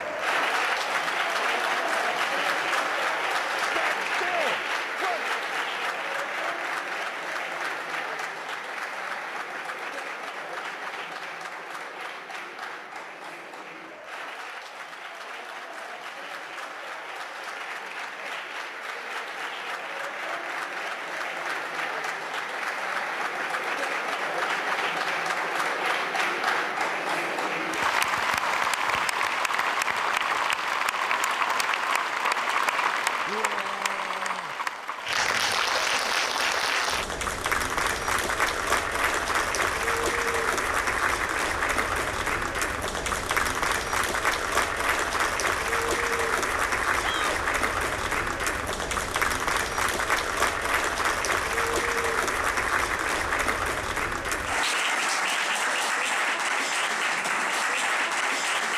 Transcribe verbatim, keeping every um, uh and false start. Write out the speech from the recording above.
(no speech)